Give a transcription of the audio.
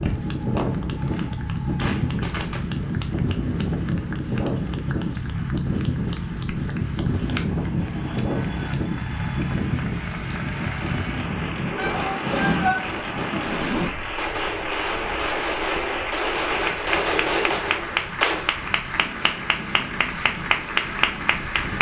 (no speech)